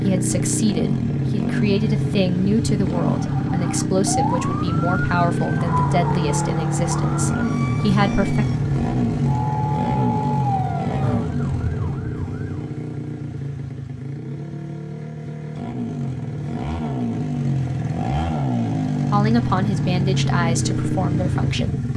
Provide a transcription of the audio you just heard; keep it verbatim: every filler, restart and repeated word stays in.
He had succeeded. He had created a thing new to the world, an explosive which would be more powerful than the deadliest in existence. He had perfected. Calling upon his bandaged eyes to perform their function.